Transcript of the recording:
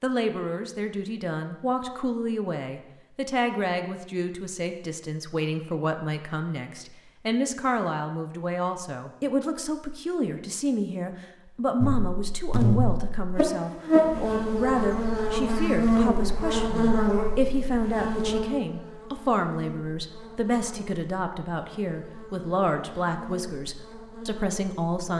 The laborers, their duty done, walked coolly away. The tag rag withdrew to a safe distance, waiting for what might come next, and Miss Carlyle moved away also. It would look so peculiar to see me here, but Mamma was too unwell to come herself, or rather, she feared Papa's questioning her if he found out that she came. Farm laborers, the best he could adopt about here, with large black whiskers, suppressing all signs